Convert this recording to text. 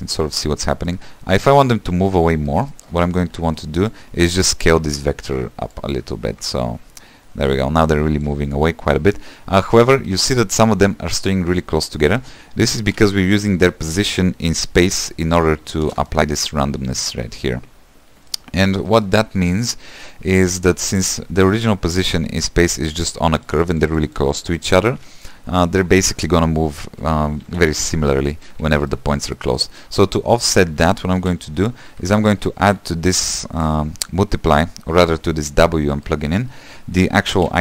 and sort of see what's happening. If I want them to move away more, what I'm going to want to do is just scale this vector up a little bit. So there we go. Now they're really moving away quite a bit. However, you see that some of them are staying really close together. This is because we're using their position in space in order to apply this randomness right here. And what that means is that since the original position in space is just on a curve and they're really close to each other, they're basically going to move very similarly whenever the points are close. So to offset that, what I'm going to do is I'm going to add to this multiply, or rather to this W I'm plugging in, the actual